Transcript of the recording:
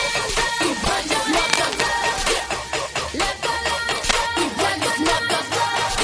(no speech)